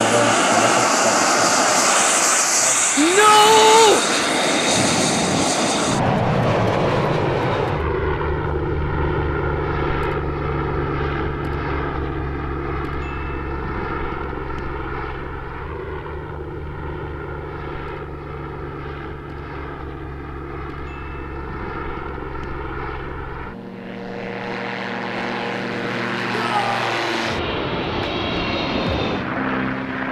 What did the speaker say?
(no speech)